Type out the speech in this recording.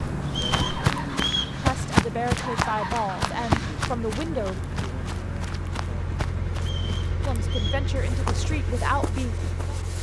pressed at the barricade by balls, and from the window, one could venture into the street without being